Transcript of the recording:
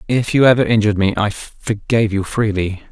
If you ever injured me, I forgave you freely.